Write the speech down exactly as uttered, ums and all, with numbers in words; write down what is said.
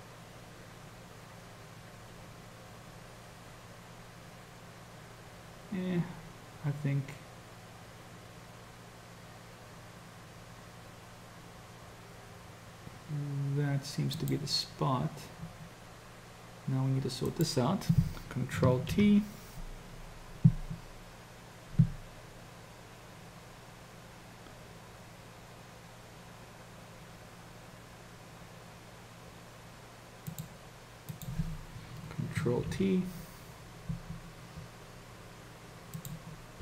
Eh, I think that seems to be the spot. Now we need to sort this out. Control T. Control T.